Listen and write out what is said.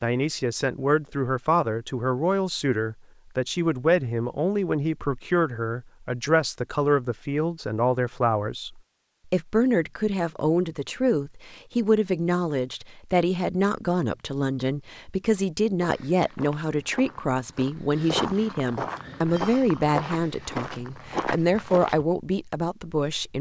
Dionysia sent word through her father to her royal suitor that she would wed him only when he procured her a dress the color of the fields and all their flowers. If Bernard could have owned the truth, he would have acknowledged that he had not gone up to London because he did not yet know how to treat Crosbie when he should meet him. I'm a very bad hand at talking, and therefore I won't beat about the bush in